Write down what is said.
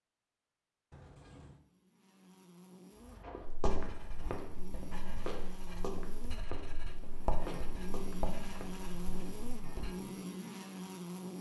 (no speech)